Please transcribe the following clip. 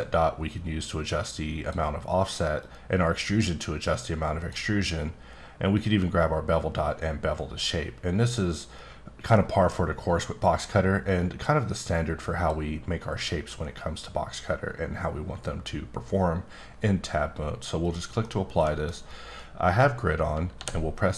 dot we can use to adjust the amount of offset, and our extrusion to adjust the amount of extrusion. And we could even grab our bevel dot and bevel the shape. And this is kind of par for the course with Boxcutter, and kind of the standard for how we make our shapes when it comes to Boxcutter and how we want them to perform in tab mode. So we'll just click to apply this. I have grid on, and we'll press